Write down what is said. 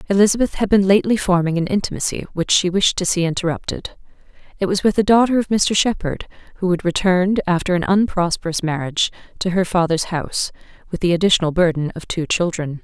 Elizabeth had been lately forming an intimacy which she wished to see interrupted. It was with a daughter of Mr. Shepherd, who had returned after an unprosperous marriage to her father's house, with the additional burden of 2 children.